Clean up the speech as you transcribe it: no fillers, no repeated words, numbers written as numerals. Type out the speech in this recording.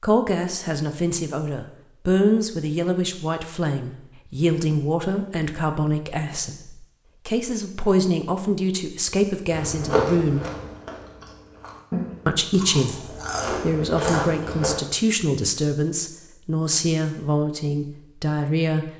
Coal gas has an offensive odour, burns with a yellowish-white flame, yielding water and carbonic acid. Cases of poisoning often due to escape of gas into the room. Much itching. There is often great constitutional disturbance, nausea, vomiting, diarrhea,